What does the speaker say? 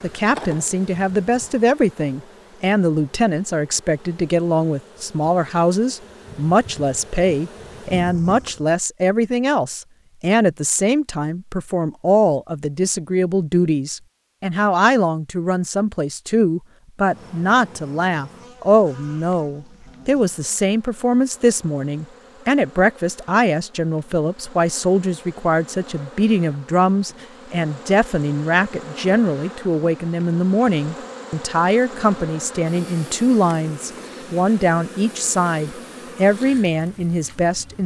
The captains seem to have the best of everything, and the lieutenants are expected to get along with smaller houses, much less pay, and much less everything else, and at the same time perform all of the disagreeable duties. And how I long to run someplace too, but not to laugh. Oh no. There was the same performance this morning, and at breakfast I asked General Phillips why soldiers required such a beating of drums and deafening racket generally to awaken them in the morning. Entire company standing in 2 lines, one down each side, every man in his best